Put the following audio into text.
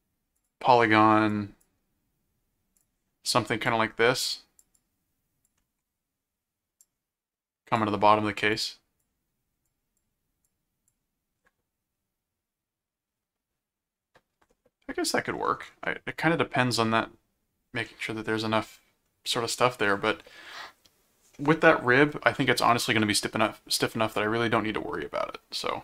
polygon, something kind of like this, coming to the bottom of the case. I guess that could work. It kind of depends on that, making sure that there's enough sort of stuff there, but with that rib, I think it's honestly going to be stiff enough that I really don't need to worry about it. So